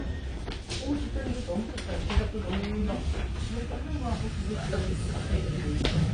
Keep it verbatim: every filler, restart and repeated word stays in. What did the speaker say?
(no speech)